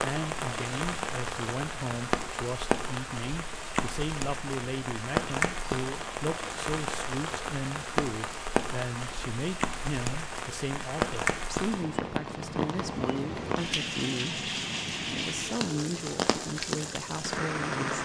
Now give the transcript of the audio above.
And again, as he went home towards the evening, the same lovely Lady Magna, who looked so sweet and cool, and she made him the same offer. Somebody's at breakfast here this morning, comforting me. It was so unusual for them to leave the house early on